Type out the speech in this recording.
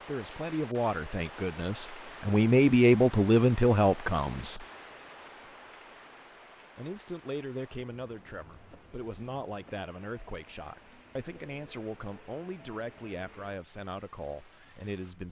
There is plenty of water, thank goodness, and we may be able to live until help comes. An instant later there came another tremor, but it was not like that of an earthquake shock. I think an answer will come only directly after I have sent out a call, and it has been